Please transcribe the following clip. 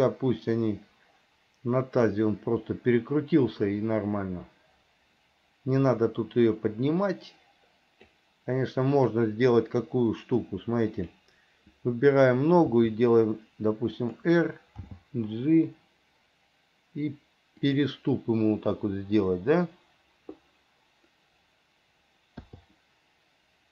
Пусть они на тазе, он просто перекрутился и нормально. Не надо тут ее поднимать. Конечно, можно сделать какую штуку. Смотрите. Выбираем ногу и делаем, допустим, R, G. И переступ ему вот так вот сделать, да?